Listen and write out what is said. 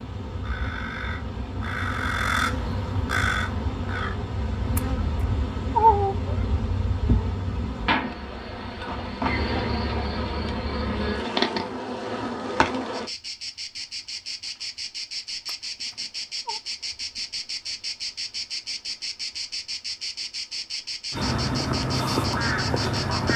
(no speech)